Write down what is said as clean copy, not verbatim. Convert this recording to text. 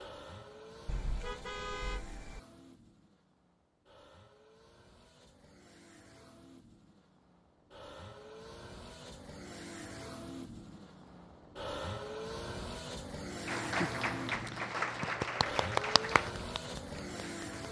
(no speech)